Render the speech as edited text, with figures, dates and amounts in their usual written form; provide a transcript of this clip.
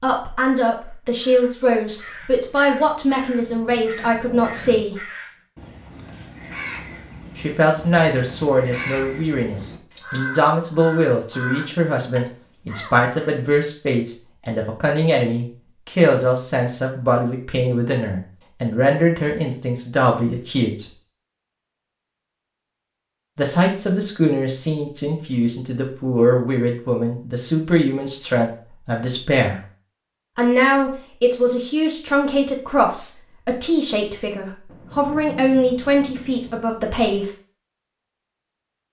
Up and up the shields rose, but by what mechanism raised I could not see. She felt neither soreness nor weariness, indomitable will to reach her husband, in spite of adverse fates and of a cunning enemy, killed all sense of bodily pain within her, and rendered her instincts doubly acute. The sights of the schooner seemed to infuse into the poor, wearied woman the superhuman strength of despair. And now it was a huge truncated cross, a T-shaped figure, hovering only 20 feet above the pave.